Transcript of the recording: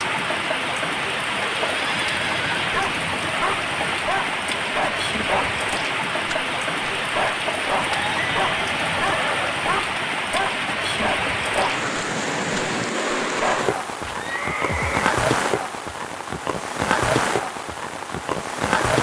(no speech)